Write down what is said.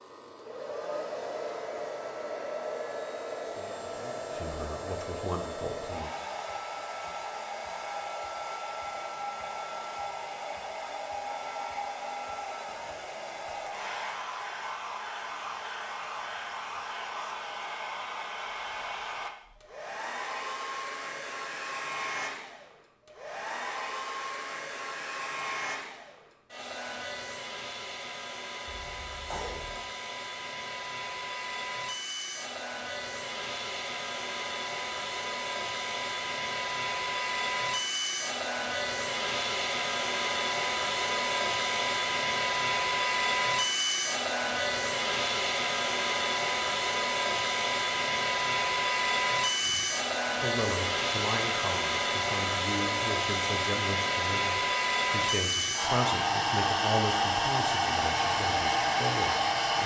which was wonderful too. Lily, Hawaiian caller, who finds you who have been so generous to me, who stands as a present which maketh all this be possible that I should go this forward,